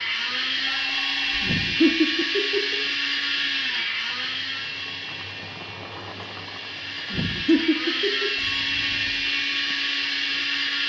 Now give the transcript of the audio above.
(no speech)